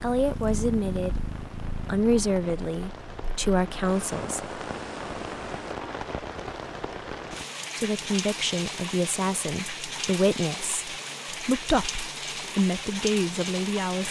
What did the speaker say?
Elliot was admitted unreservedly to our councils to the conviction of the assassin, the witness. Looked up and met the gaze of Lady Alice